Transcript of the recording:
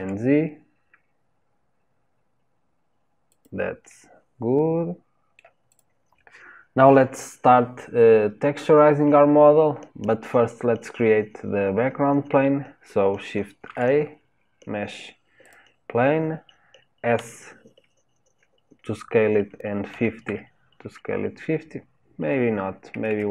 and Z. That's good. Now let's start texturizing our model, but first let's create the background plane. So Shift A, Mesh Plane, S to scale it and 50 to scale it 50. Maybe not, maybe